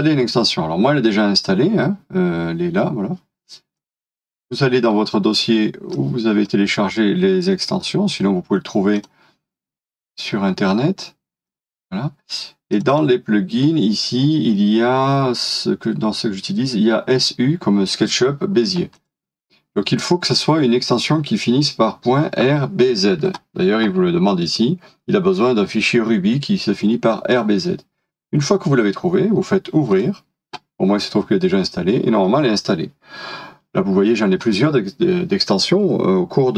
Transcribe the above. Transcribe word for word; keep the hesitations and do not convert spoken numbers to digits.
Une extension. Alors moi, elle est déjà installée, hein. euh, elle est là, voilà. Vous allez dans votre dossier où vous avez téléchargé les extensions, sinon vous pouvez le trouver sur Internet. Voilà. Et dans les plugins, ici, il y a, ce que, dans ce que j'utilise, il y a S U comme SketchUp Bézier. Donc il faut que ce soit une extension qui finisse par .R B Z. D'ailleurs, il vous le demande ici. Il a besoin d'un fichier Ruby qui se finit par R B Z. Une fois que vous l'avez trouvé, vous faites ouvrir. Au moins, il se trouve qu'elle est déjà installée. Et normalement, elle est installée. Là, vous voyez, j'en ai plusieurs d'extensions euh, au cours de